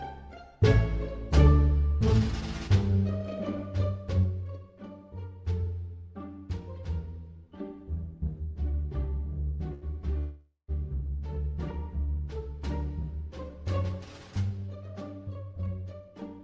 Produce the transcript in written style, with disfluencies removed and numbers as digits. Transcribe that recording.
(no speech)